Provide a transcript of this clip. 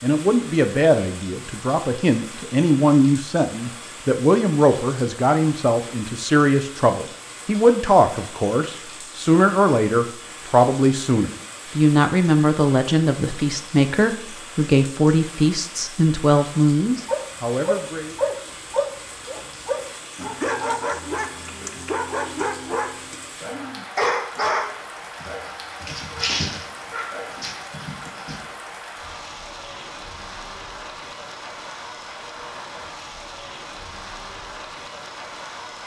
and it wouldn't be a bad idea to drop a hint to anyone you send that William Roper has got himself into serious trouble. He would talk, of course, sooner or later, probably sooner. Do you not remember the legend of the feast maker who gave 40 feasts in 12 moons? However great...